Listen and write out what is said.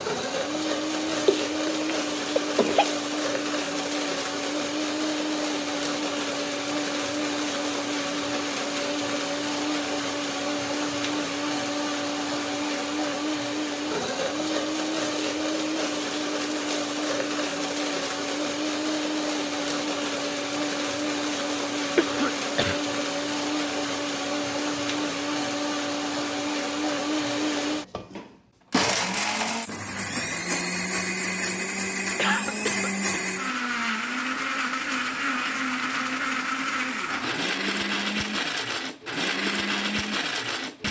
(no speech)